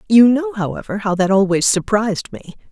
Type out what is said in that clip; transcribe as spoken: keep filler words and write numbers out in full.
You know, however, how that always surprised me.